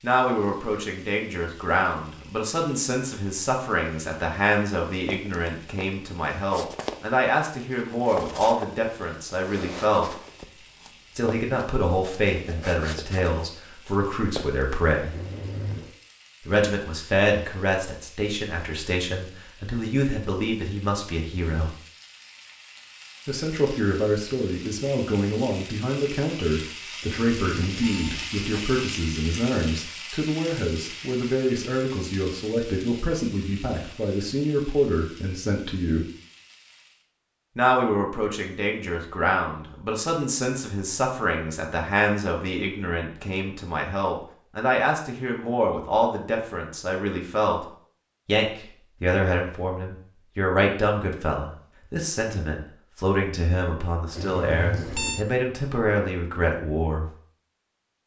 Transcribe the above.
Now we were approaching dangerous ground, but a sudden sense of his sufferings at the hands of the ignorant came to my help, and I asked to hear more with all the deference I really felt. Still he could not put a whole faith in veterans' tales, for recruits were their prey. The regiment was fed and caressed at station after station, until the youth had believed that he must be a hero. The central figure of our story is now going along behind the counter, the draper indeed, with your purchases in his arms, to the warehouse, where the various articles you have selected will presently be packed by the senior porter and sent to you. Now we were approaching dangerous ground, but a sudden sense of his sufferings at the hands of the ignorant came to my help, and I asked to hear more with all the deference I really felt. "Yank," the other had informed him, "you're a right dumb good fellow." This sentiment, floating to him upon the still air, had made him temporarily regret war.